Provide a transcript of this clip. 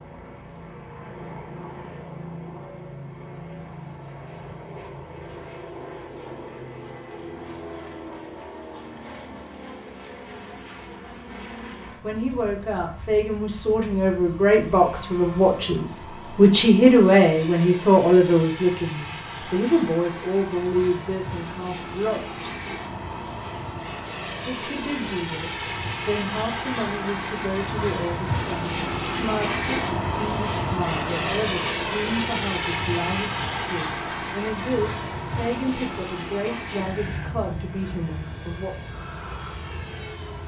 When he woke up, Fagin was sorting over a great box full of watches, which he hid away when he saw Oliver was looking. The little boys all believed this and counted lots to see. If he did do this, then half the money was to go to the oldest son, who smiled such a fiendish smile that Oliver screamed for help as loud as he could, and at this Fagin picked up a great jagged clod to beat him with. But what